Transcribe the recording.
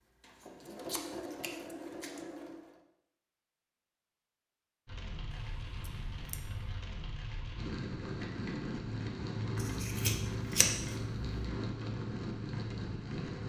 (no speech)